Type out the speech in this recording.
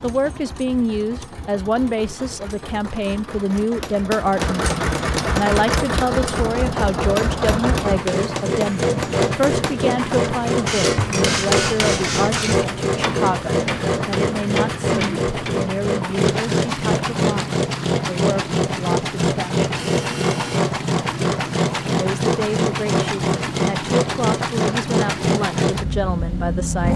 The work is being used as one basis of the campaign for the new Denver Art Museum, and I like to tell the story of how George W. Eggers of Denver first began to apply the book to the director of the Art Institute Chicago, that it may not seem to a merely university type of mind that the work was lost in fashion. It was the day of the great shooting, and at 2 o'clock the ladies went out to lunch with a gentleman by the side